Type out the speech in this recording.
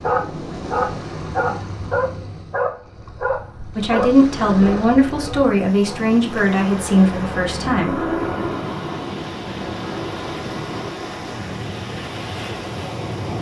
which I didn't tell them a wonderful story of a strange bird I had seen for the first time.